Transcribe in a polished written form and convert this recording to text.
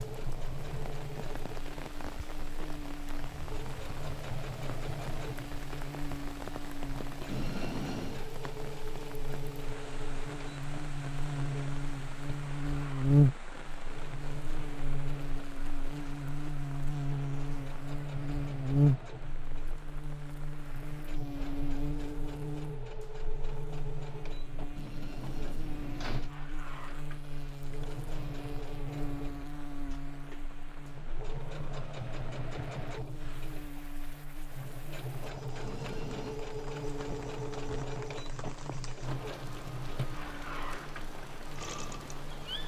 (no speech)